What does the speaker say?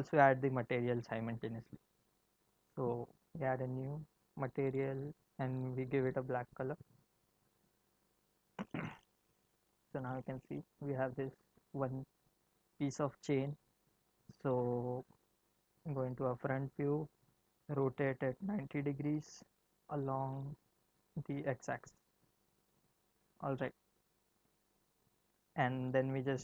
also add the material simultaneously. So we add a new material and we give it a black color. So now you can see we have this one piece of chain. So I'm going to a front view, rotate it 90 degrees along the x-axis. Alright, and then we just